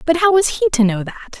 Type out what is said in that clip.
But how was he to know that?